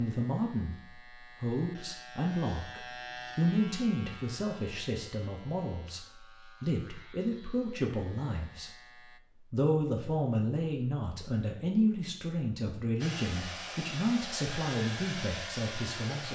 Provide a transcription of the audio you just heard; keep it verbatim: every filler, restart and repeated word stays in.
the modern Hobbes and Locke, who maintained the selfish system of morals, lived irreproachable lives. Though the former lay not under any restraint of religion which might supply the defects of his philosophy,